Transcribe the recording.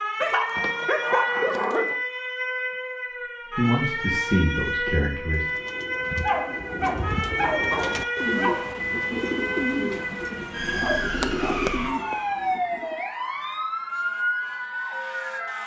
He wants to see those characteristics.